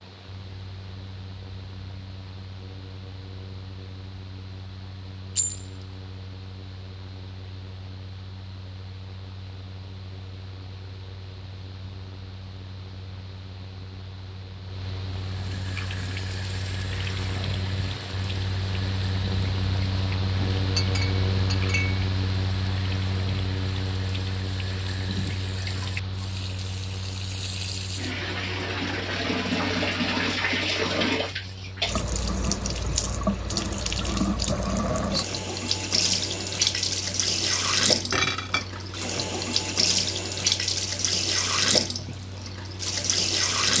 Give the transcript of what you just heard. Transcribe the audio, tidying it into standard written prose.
(no speech)